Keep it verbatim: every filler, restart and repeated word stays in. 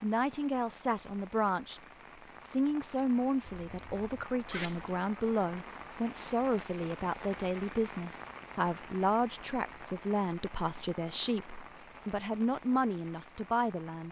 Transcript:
The nightingale sat on the branch, singing so mournfully that all the creatures on the ground below went sorrowfully about their daily business, have large tracts of land to pasture their sheep, but had not money enough to buy the land.